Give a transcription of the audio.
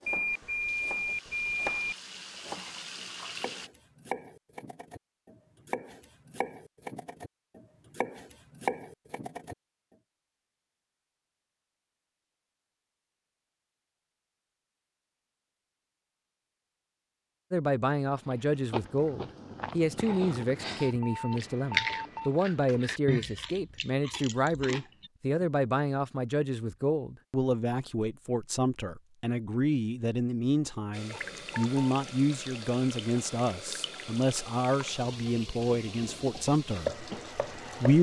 By buying off my judges with gold. He has two means of extricating me from this dilemma. The one by a mysterious escape, managed through bribery, the other by buying off my judges with gold. Will evacuate Fort Sumter and agree that in the meantime, you will not use your guns against us, unless ours shall be employed against Fort Sumter.